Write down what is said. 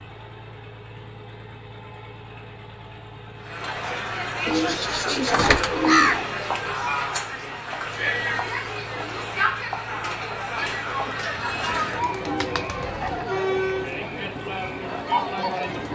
(no speech)